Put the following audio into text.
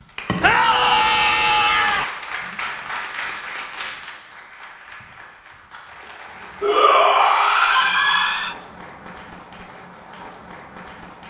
(no speech)